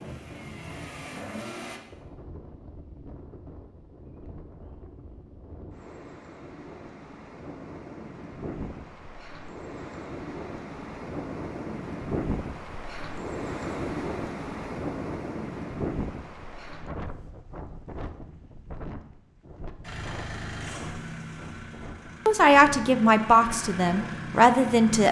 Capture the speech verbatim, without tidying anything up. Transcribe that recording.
I ought to give my box to them rather than to